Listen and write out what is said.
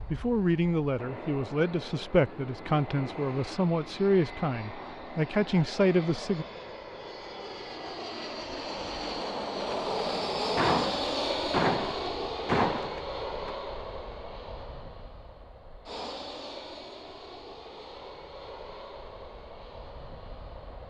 Before reading the letter, he was led to suspect that its contents were of a somewhat serious kind by catching sight of the signature.